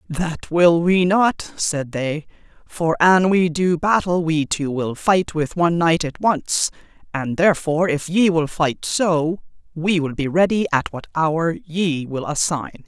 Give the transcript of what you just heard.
"That will we not," said they, "for an we do battle, we two will fight with one knight at once, and therefore if ye will fight so, we will be ready at what hour ye will assign."